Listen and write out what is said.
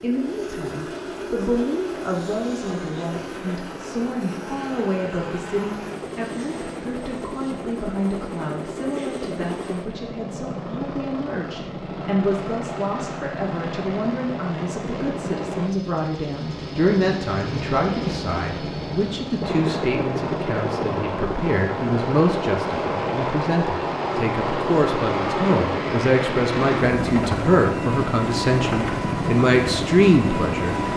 In the meantime, the balloon arose like a light and, soaring far away above the city, at length drifted quietly behind a cloud similar to that from which it had so oddly emerged, and was thus lost forever to the wondering eyes of the good citizens of Rotterdam. During that time he tried to decide which of the two statements of accounts that he had prepared he was most justified in presenting. Take up a corresponding tone as I expressed my gratitude to her for her condescension, and my extreme pleasure